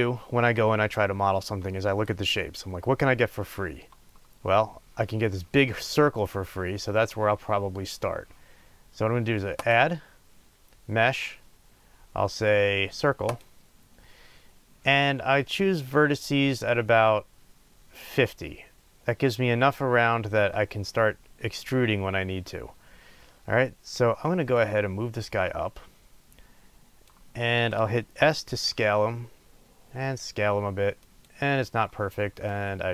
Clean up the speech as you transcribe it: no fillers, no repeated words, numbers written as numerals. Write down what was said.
when I go and I try to model something is I look at the shapes. I'm like, what can I get for free? Well, I can get this big circle for free, so that's where I'll probably start. So what I'm going to do is add, mesh, I'll say circle, and I choose vertices at about 50. That gives me enough around that I can start extruding when I need to. Alright, so I'm going to go ahead and move this guy up, and I'll hit S to scale him, and scale him a bit, and it's not perfect, and I